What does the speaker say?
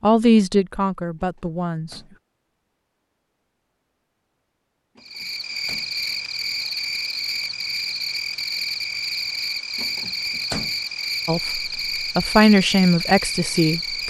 All these did conquer but the ones. A finer shame of ecstasy